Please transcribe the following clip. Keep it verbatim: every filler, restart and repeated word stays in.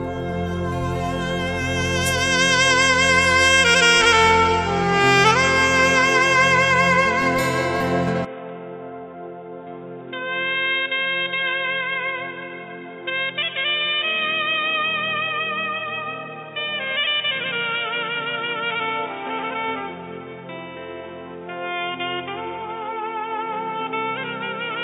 (no speech)